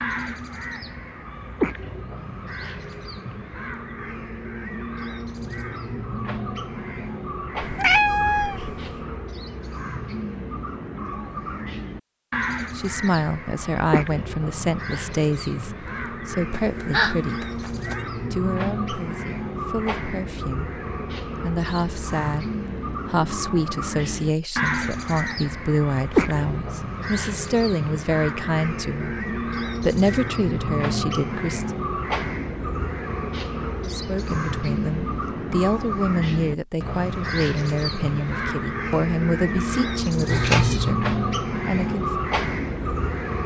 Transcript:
She smiled as her eye went from the scentless daisies, so purply pretty, to her own posy, full of perfume, and the half-sad, half-sweet associations that haunt these blue-eyed flowers. Mrs. Sterling was very kind to her, but never treated her as she did Christie. When it was spoken between them, the elder woman knew that they quite agreed in their opinion of Kitty, bore him with a beseeching little gesture and a